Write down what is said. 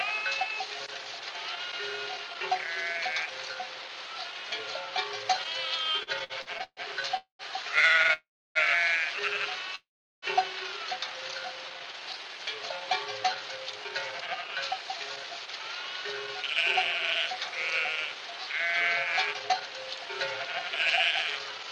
(no speech)